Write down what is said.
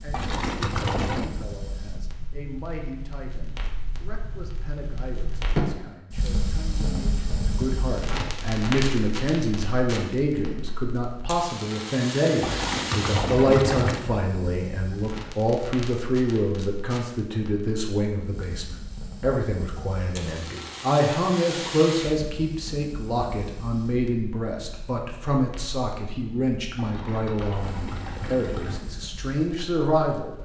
A mighty titan, reckless panegyrics of this kind show good heart, and Mr. Mackenzie's Highland Daydreams could not possibly offend anyone. We got the lights on finally and looked all through the 3 rooms that constituted this wing of the basement. Everything was quiet and empty. I hung as close as keepsake locket on maiden breast, but from its socket he wrenched my bridle arm. There it is, strange survival.